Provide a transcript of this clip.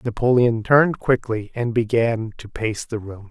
Napoleon turned quickly and began to pace the room.